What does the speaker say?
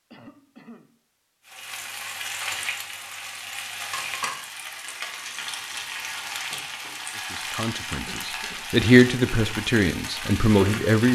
Consequences adhered to the Presbyterians and promoted every